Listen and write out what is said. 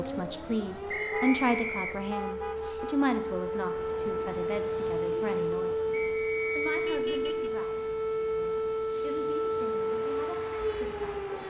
looked much pleased, and tried to clap her hands, but you might as well have knocked 2 feather beds together for any noise. "And my husband is right," she said. "It would be the same as if we had 100 castles.